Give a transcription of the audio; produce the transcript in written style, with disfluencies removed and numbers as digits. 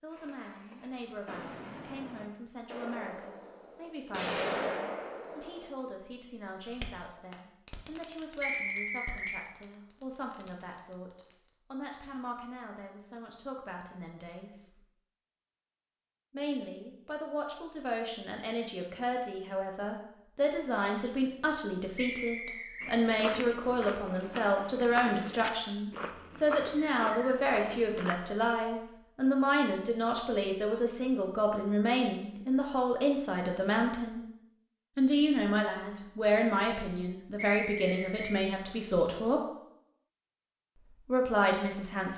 There was a man, a neighbour of ours, came home from Central America, maybe 5 years ago, and he told us he'd seen Earl James out there, and that he was working as a subcontractor, or something of that sort, on that Panama Canal there was so much talk about in them days. Mainly by the watchful devotion and energy of Curdie, however, their designs had been utterly defeated, and made to recoil upon themselves to their own destruction, so that now there were very few of them left alive, and the miners did not believe there was a single goblin remaining in the whole inside of the mountain. And do you know, my lad, where, in my opinion, the very beginning of it may have to be sought for? replied Mrs. Hanson.